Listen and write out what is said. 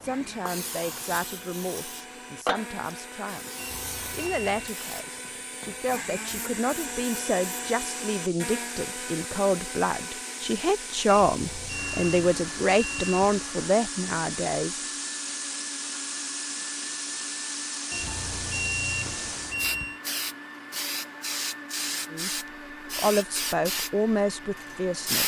Sometimes they excited remorse and sometimes triumph. In the latter case, she felt that she could not have been so justly vindictive in cold blood. She had charm, and there was a great demand for that nowadays. Olive spoke almost with fierceness.